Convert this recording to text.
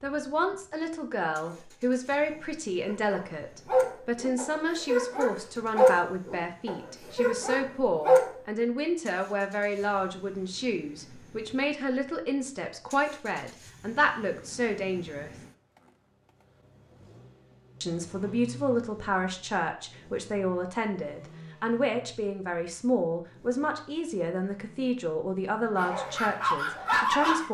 There was once a little girl who was very pretty and delicate, but in summer she was forced to run about with bare feet. She was so poor, and in winter wear very large wooden shoes, which made her little insteps quite red, and that looked so dangerous. For the beautiful little parish church which they all attended, and which, being very small, was much easier than the cathedral or the other large churches to transform